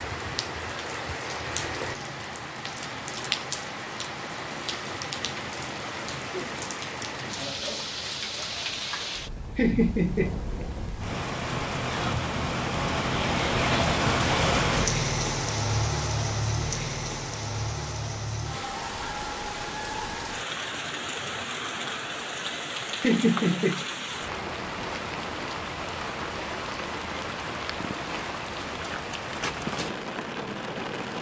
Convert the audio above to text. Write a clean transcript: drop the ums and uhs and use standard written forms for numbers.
(no speech)